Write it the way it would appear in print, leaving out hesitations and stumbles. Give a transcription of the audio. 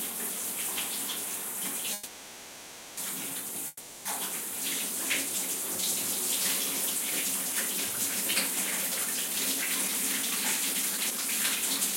(no speech)